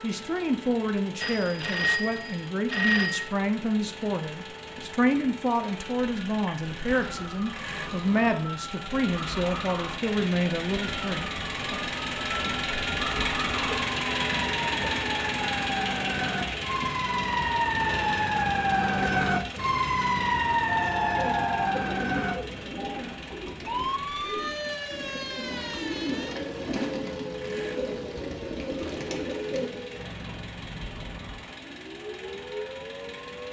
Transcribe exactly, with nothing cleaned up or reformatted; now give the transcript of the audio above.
He strained forward in the chair until the sweat in great beads sprang from his forehead, strained and fought and tore at his bonds in a paroxysm of madness to free himself while there still remained a little strength.